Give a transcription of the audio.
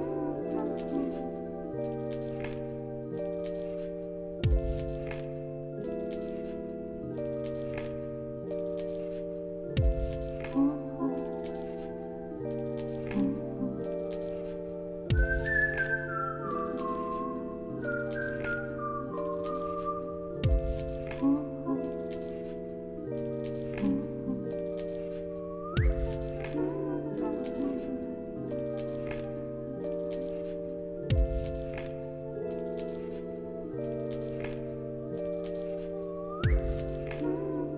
(no speech)